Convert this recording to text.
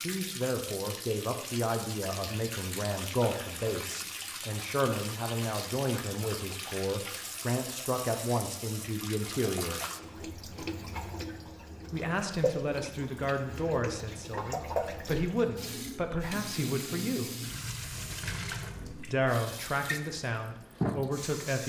Hughes therefore gave up the idea of making Grand Gulf a base, and Sherman having now joined him with his corps, Grant struck at once into the interior. We asked him to let us through the garden door, said Silver, but he wouldn't, but perhaps he would for you. Darrow, tracking the sound, overtook Effie